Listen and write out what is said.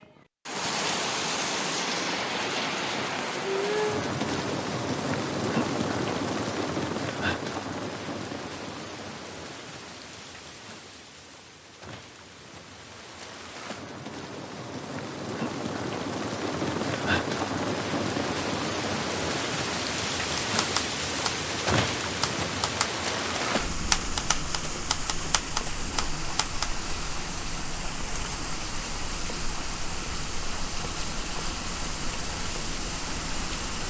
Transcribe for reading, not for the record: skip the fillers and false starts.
(no speech)